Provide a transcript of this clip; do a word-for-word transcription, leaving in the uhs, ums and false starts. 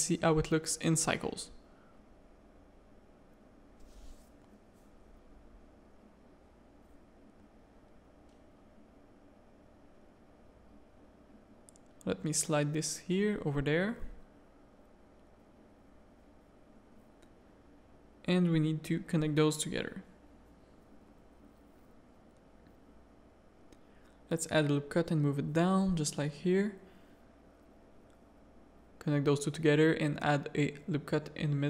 see how it looks in cycles. Let me slide this here over there. And we need to connect those together. Let's add a loop cut and move it down just like here. Connect those two together and add a loop cut in the middle.